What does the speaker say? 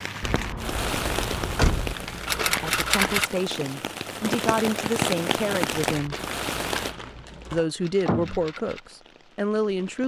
at the temple station, and he got into the same carriage with him. Those who did were poor cooks, and Lillian truly